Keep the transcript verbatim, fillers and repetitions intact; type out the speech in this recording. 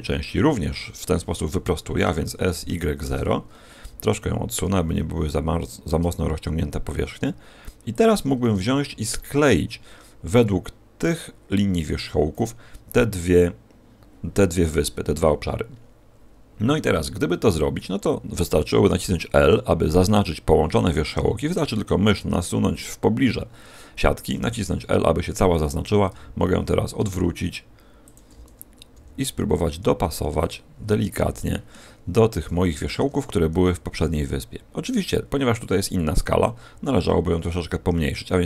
części również w ten sposób wyprostuję, a więc S Y zero. Troszkę ją odsunę, aby nie były za, za mocno rozciągnięte powierzchnie. I teraz mógłbym wziąć i skleić według tych linii wierzchołków te dwie, te dwie wyspy, te dwa obszary. No i teraz, gdyby to zrobić, no to wystarczyłoby nacisnąć L, aby zaznaczyć połączone wierzchołki. Wystarczy tylko mysz nasunąć w pobliże siatki, nacisnąć L, aby się cała zaznaczyła. Mogę ją teraz odwrócić i spróbować dopasować delikatnie do tych moich wierzchołków, które były w poprzedniej wyspie. Oczywiście, ponieważ tutaj jest inna skala, należałoby ją troszeczkę pomniejszyć, a więc